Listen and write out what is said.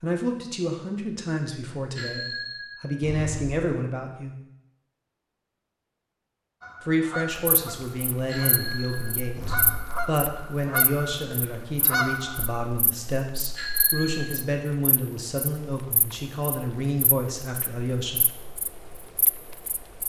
And I've looked at you 100 times before today. I began asking everyone about you. 3 fresh horses were being led in at the open gate. But when Alyosha and Rakitin reached the bottom of the steps, Grushenka's bedroom window was suddenly open, and she called in a ringing voice after Alyosha.